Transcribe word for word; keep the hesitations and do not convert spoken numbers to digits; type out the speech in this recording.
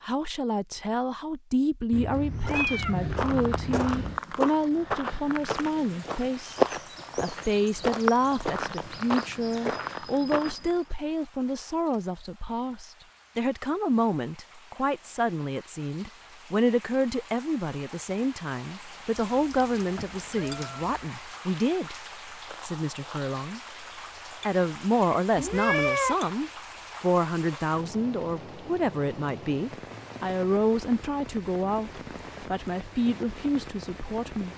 How shall I tell how deeply I repented my cruelty when I looked upon her smiling face, a face that laughed at the future, although still pale from the sorrows of the past. There had come a moment, quite suddenly it seemed, when it occurred to everybody at the same time that the whole government of the city was rotten. "We did," said Mister Furlong, "at a more or less nominal sum, four hundred thousand or whatever it might be." I arose and tried to go out, but my feet refused to support me.